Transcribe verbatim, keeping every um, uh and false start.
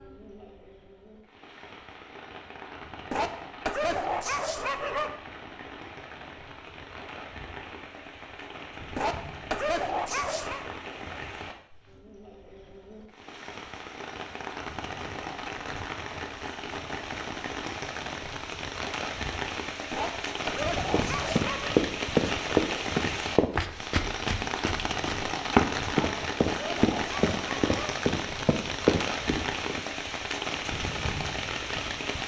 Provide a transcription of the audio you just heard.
(no speech)